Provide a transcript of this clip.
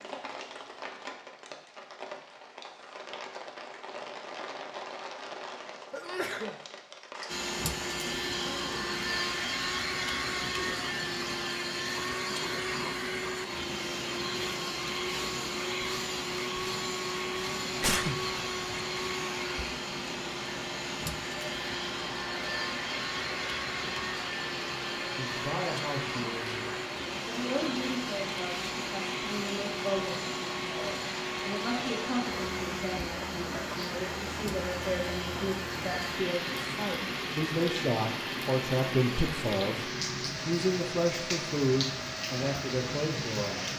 These may shock or trapped in pitfalls, using the flesh for food and after their clothes go off.